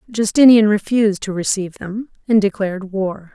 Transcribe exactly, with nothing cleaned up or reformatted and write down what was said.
Justinian refused to receive them and declared war.